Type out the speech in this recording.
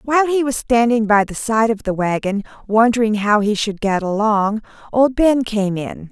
While he was standing by the side of the wagon, wondering how he should get along, Old Ben came in.